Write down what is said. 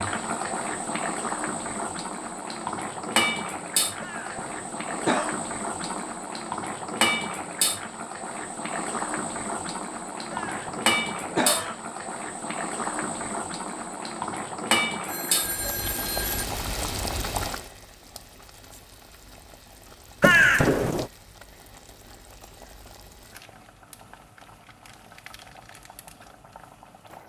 (no speech)